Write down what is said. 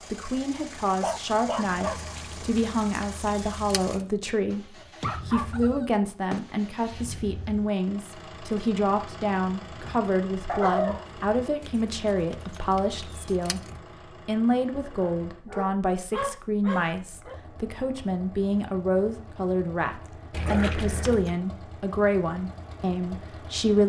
the queen had caused Sharp Knife to be hung outside the hollow of the tree. He flew against them and cut his feet and wings till he dropped down, covered with blood. Out of it came a chariot of polished steel, inlaid with gold, drawn by 6 green mice, the coachman being a rose-colored rat, and the postilion a gray one. She